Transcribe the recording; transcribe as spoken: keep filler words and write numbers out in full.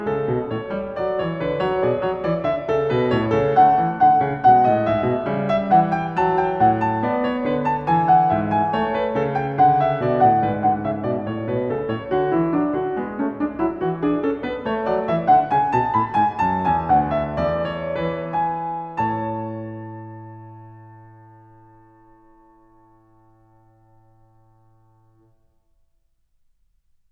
(no speech)